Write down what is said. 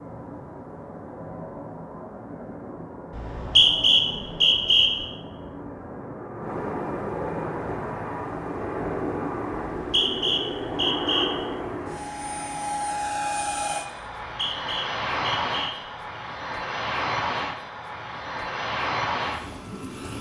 (no speech)